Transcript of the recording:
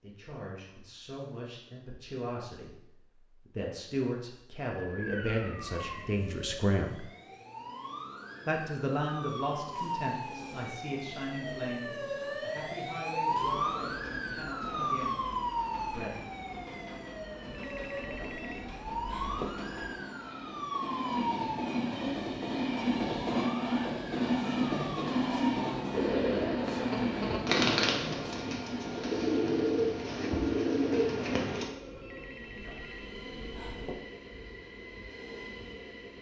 They charged with so much impetuosity that Stuart's cavalry abandoned such dangerous ground. That is the land of lost content. I see its shining flame, a happy highway where I cannot again tread.